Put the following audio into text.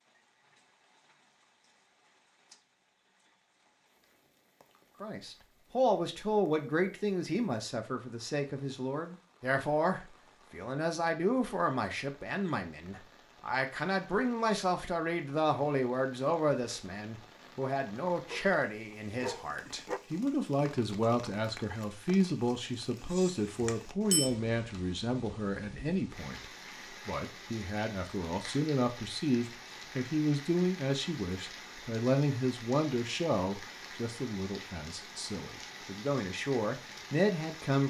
Christ. Paul was told what great things he must suffer for the sake of his Lord. Therefore, feeling as I do for my ship and my men, I cannot bring myself to read the holy words over this man who had no charity in his heart. He would have liked as well to ask her how feasible she supposed it for a poor young man to resemble her at any point. But he had, after all, soon enough perceived that he was doing as she wished by letting his wonder show just a little as silly. With going ashore, Ned had come